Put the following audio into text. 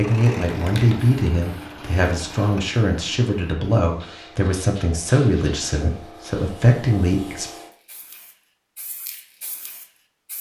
it might one day be to him to have his strong assurance shivered at a blow. There was something so religious in it, so affectingly